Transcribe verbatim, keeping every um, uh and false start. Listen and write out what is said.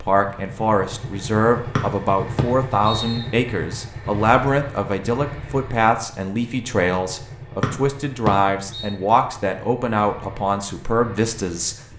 Park and Forest Reserve of about four thousand acres, a labyrinth of idyllic footpaths and leafy trails, of twisted drives and walks that open out upon superb vistas